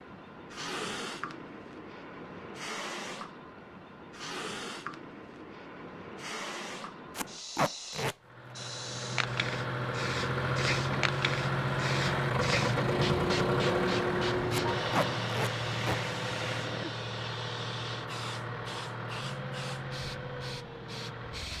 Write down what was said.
(no speech)